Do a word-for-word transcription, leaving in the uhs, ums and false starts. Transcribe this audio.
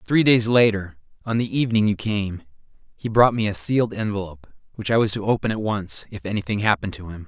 Three days later, on the evening you came, he brought me a sealed envelope, which I was to open at once if anything happened to him.